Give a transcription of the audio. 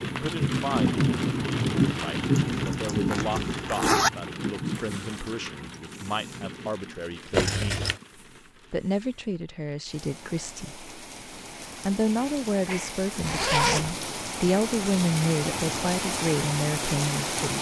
couldn't find right, that there was a lost thought about Uluk's friends and parishioners which might have arbitrary claims, but never treated her as she did Christie. And though not a word was spoken between them, the elder women knew that they quite agreed in their opinion of Kitty.